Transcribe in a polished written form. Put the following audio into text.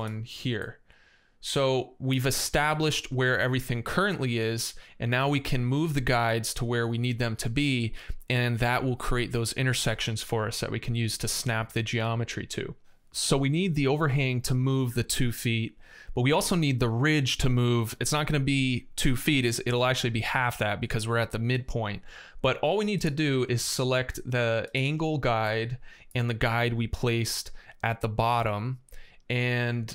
one here. So we've established where everything currently is, and now we can move the guides to where we need them to be, and that will create those intersections for us that we can use to snap the geometry to. So we need the overhang to move the 2 feet, but we also need the ridge to move. It's not going to be 2 feet, it'll actually be half that because we're at the midpoint. But all we need to do is select the angle guide and the guide we placed at the bottom, and